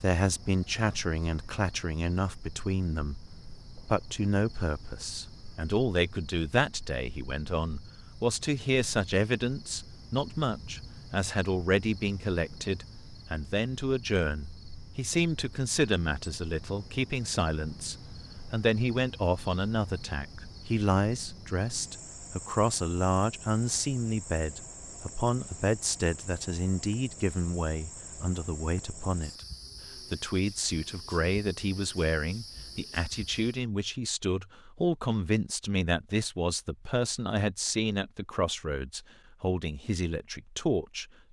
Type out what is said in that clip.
There has been chattering and clattering enough between them, but to no purpose. And all they could do that day, he went on, was to hear such evidence, not much, as had already been collected, and then to adjourn. He seemed to consider matters a little, keeping silence, and then he went off on another tack. He lies, dressed, across a large, unseemly bed, upon a bedstead that has indeed given way under the weight upon it. The tweed suit of grey that he was wearing, the attitude in which he stood, all convinced me that this was the person I had seen at the crossroads, holding his electric torch,